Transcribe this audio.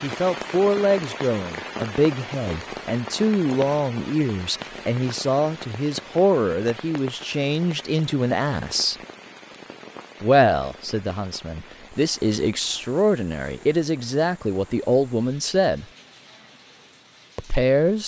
He felt 4 legs growing, a big head, and 2 long ears, and he saw to his horror that he was changed into an ass. "Well," said the huntsman, "this is extraordinary. It is exactly what the old woman said." "Pears?"